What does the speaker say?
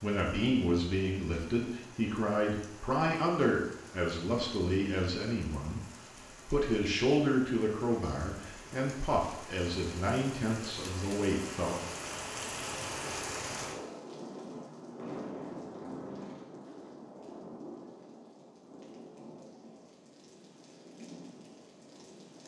When a beam was being lifted, he cried, "Pry under," as lustily as anyone, put his shoulder to the crowbar, and puffed as if 9/10 of the weight fell.